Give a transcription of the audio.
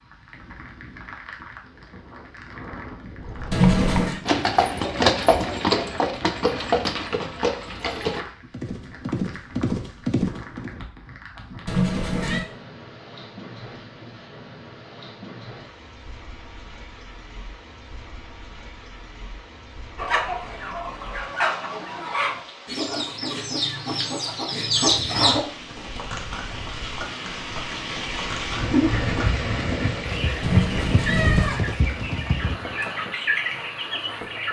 (no speech)